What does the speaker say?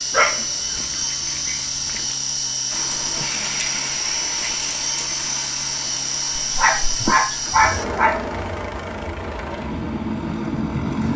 (no speech)